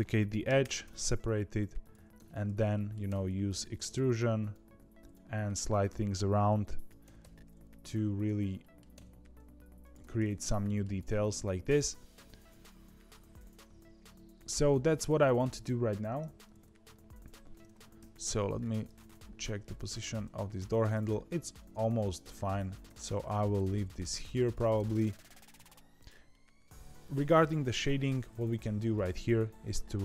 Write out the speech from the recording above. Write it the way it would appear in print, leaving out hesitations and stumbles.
duplicate the edge, separate it, and then, you know, use extrusion and slide things around to really create some new details like this. So that's what I want to do right now. So let me check the position of this door handle. It's almost fine, so I will leave this here probably. Regarding the shading, what we can do right here is to